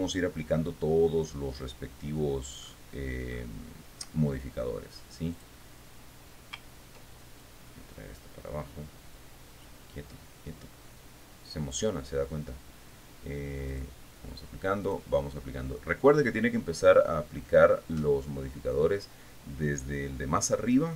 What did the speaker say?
vamos a ir aplicando todos los respectivos modificadores, ¿sí? Voy a traer esto para abajo. Quieto, quieto. Se emociona, se da cuenta. Vamos aplicando. Recuerde que tiene que empezar a aplicar los modificadores desde el de más arriba